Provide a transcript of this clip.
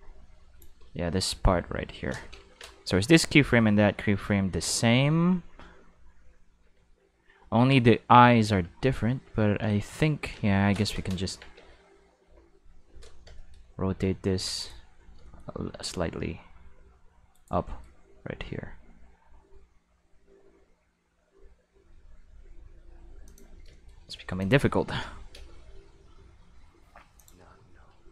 Yeah, this part right here. So is this keyframe and that keyframe the same? Only the eyes are different, but I think, yeah, I guess we can just rotate this slightly up right here. It's becoming difficult.